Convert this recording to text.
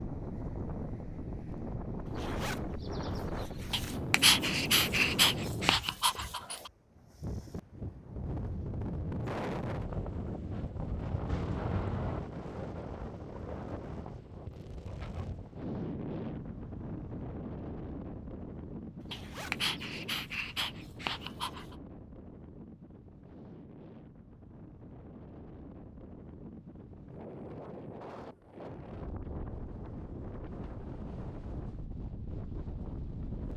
(no speech)